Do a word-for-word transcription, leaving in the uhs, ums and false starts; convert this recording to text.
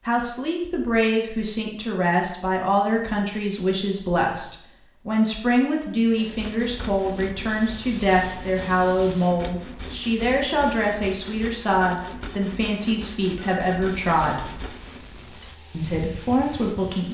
How sleep the brave who sink to rest By all their country's wishes blest, When Spring with dewy fingers cold Returns to deck their hallowed mould. She there shall dress a sweeter sod Than Fancy's feet have ever trod. Florence was looking